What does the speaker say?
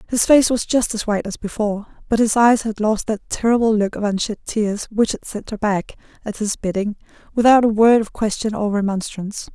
His face was just as white as before, but his eyes had lost that terrible look of unshed tears which had sent her back, at his bidding, without a word of question or remonstrance.